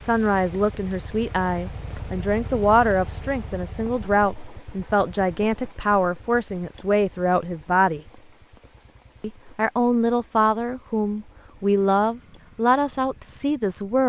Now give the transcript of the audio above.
Sunrise looked in her sweet eyes, and drank the water of strength in a single draught, and felt gigantic power forcing its way throughout his body. Our own little Father, whom we love, led us out to see this world.